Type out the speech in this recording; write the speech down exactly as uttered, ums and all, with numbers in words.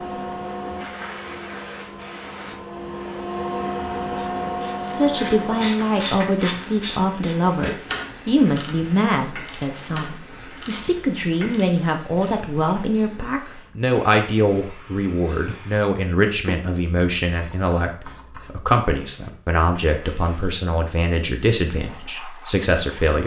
Such a divine light over the sleep of the lovers. You must be mad, said Song. To seek a dream when you have all that wealth in your pack? No ideal reward, no enrichment of emotion and intellect accompanies them. An object upon personal advantage or disadvantage, success or failure.